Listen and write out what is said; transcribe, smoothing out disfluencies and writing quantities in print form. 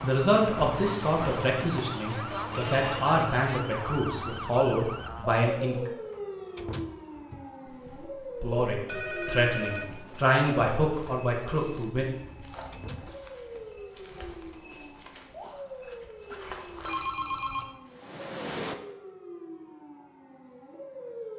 The result of this sort of requisitioning was that our band of recruits were followed by an imploring, threatening, trying by hook or by crook to win.